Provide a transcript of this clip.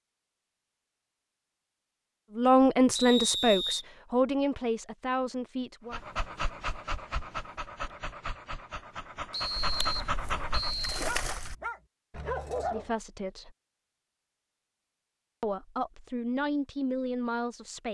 Long and slender spokes, holding in place 1,000 feet wide. Faceted. Up through 90 million miles of space.